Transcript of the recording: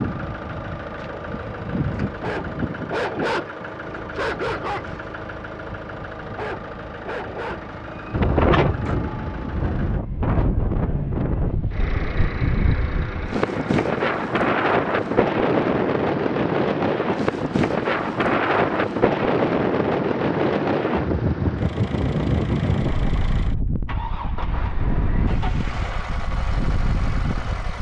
(no speech)